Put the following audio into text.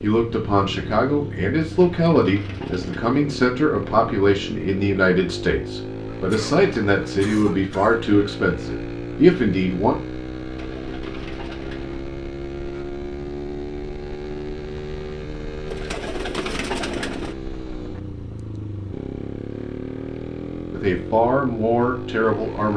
He looked upon Chicago and its locality as the coming center of population in the United States, but a site in that city would be far too expensive, if indeed one. With a far more terrible armor